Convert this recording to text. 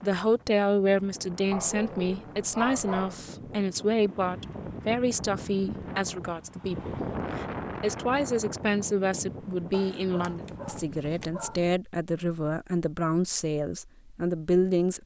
The hotel where Mr. Dane sent me, it's nice enough in its way, but very stuffy as regards the people. It's twice as expensive as it would be in London. Cigarette and stared at the river and the brown sails and the buildings